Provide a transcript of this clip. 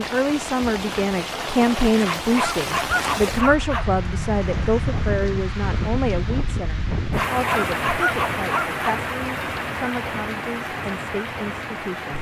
Early summer began a campaign of boosting. The commercial club decided that Gopher Prairie was not only a wheat center, but also the perfect site for factories, summer cottages, and state institutions.